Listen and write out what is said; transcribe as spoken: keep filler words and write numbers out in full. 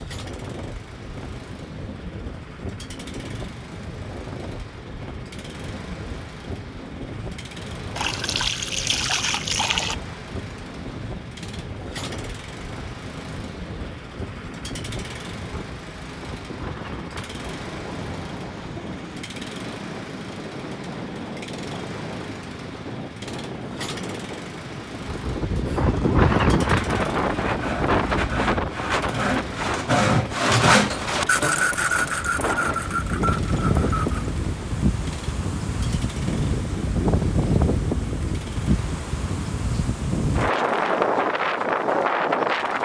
(no speech)